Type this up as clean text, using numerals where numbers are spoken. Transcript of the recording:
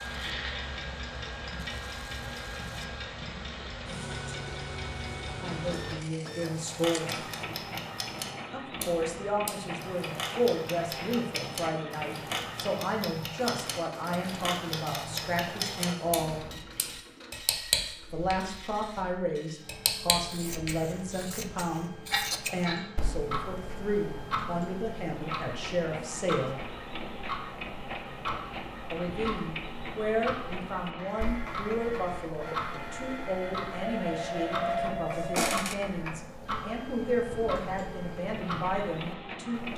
Of course, the officer's wearing a full dress uniform Friday night, so I know just what I am talking about, scratches and all. The last prop I raised cost me 11 cents a pound and sold for $3 under the handle at sheriff's sale. A ravine where we found one brewer buffalo too old and emaciated to keep up with his companions, and who therefore had been abandoned by them to